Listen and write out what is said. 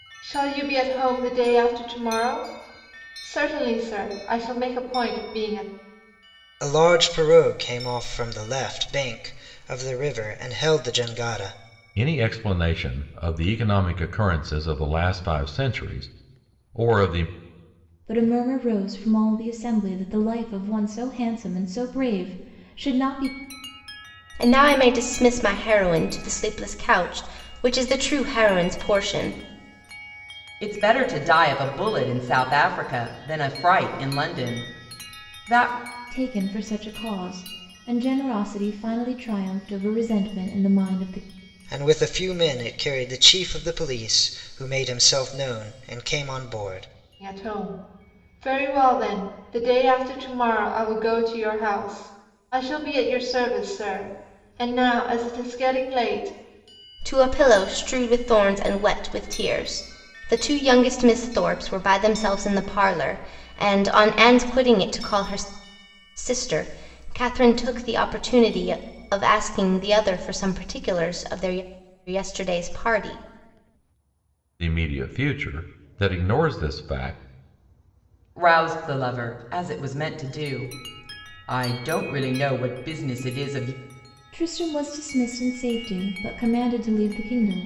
Shall you be at home the day after tomorrow? Certainly, sir. I shall make a point of being at... A large pirogue came off from the left bank of the river and held the jangada. Any explanation of the economic occurrences of the last 5 centuries, or of the... But a murmur rose from all the assembly that the life of one so handsome and so brave should not be... And now I may dismiss my heroine to the sleepless couch, which is the true heroine's portion. It's better to die of a bullet in South Africa than a fright in London. That... Taken for such a cause, and generosity finally triumphed over resentment in the mind of the... And with a few men it carried the chief of the police, who made himself known, and came on board. At home. Very well then, the day after tomorrow I will go to your house. I shall be at your service, sir. And now, as it is getting late... To a pillow strewed with thorns and wet with tears. The 2 youngest Miss Thorpes were by themselves in the parlour, and on Anne's quitting it to call her sister, Catherine took the opportunity of asking the other for some particulars of their yesterday's party. The immediate future that ignores this fact roused the lover, as it was meant to do. I don't really know what business it is of... Tristram was dismissed in safety, but commanded to leave the kingdom.